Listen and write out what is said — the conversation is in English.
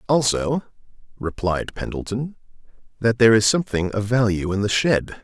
"Also," replied Pendleton, "that there is something of value in the shed."